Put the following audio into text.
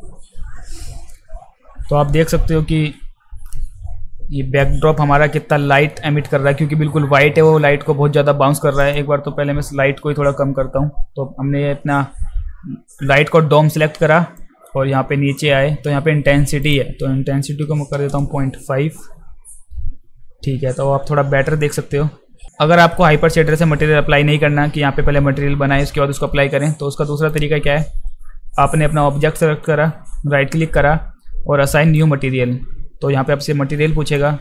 तो आप देख सकते हो कि ये बैकड्रॉप हमारा कितना लाइट एमिट कर रहा है, क्योंकि बिल्कुल वाइट है वो लाइट को बहुत ज़्यादा बाउंस कर रहा है। एक बार तो पहले मैं इस लाइट को ही थोड़ा कम करता हूँ। तो हमने अपना लाइट को डोम सेलेक्ट करा और यहाँ पे नीचे आए तो यहाँ पे इंटेंसिटी है, तो इंटेंसिटी को मैं कर देता हूँ 0.5। ठीक है, तो आप थोड़ा बेटर देख सकते हो। अगर आपको हाइपर शेडर से मटेरियल अप्लाई नहीं करना कि यहाँ पे पहले मटेरियल बनाए उसके बाद उसको अप्लाई करें, तो उसका दूसरा तरीका क्या है, आपने अपना ऑब्जेक्ट सेलेक्ट करा, राइट क्लिक करा और असाइन न्यू मटेरियल। तो यहाँ पे आपसे मटेरियल पूछेगा,